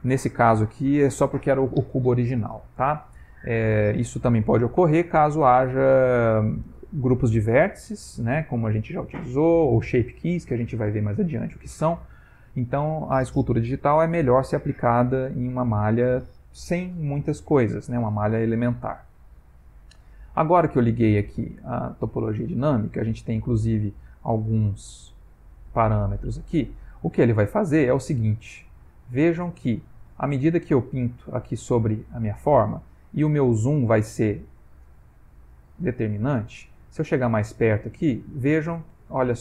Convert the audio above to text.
Nesse caso aqui é só porque era o cubo original, tá? Isso também pode ocorrer caso haja grupos de vértices, né, como a gente já utilizou, ou shape keys, que a gente vai ver mais adiante o que são. Então a escultura digital é melhor ser aplicada em uma malha sem muitas coisas, né, uma malha elementar. Agora que eu liguei aqui a topologia dinâmica, a gente tem inclusive alguns parâmetros aqui. O que ele vai fazer é o seguinte: vejam que à medida que eu pinto aqui sobre a minha forma, e o meu zoom vai ser determinante, se eu chegar mais perto aqui, vejam, olha